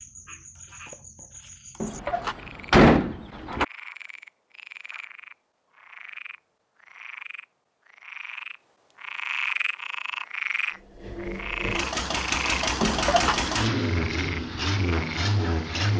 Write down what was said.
(no speech)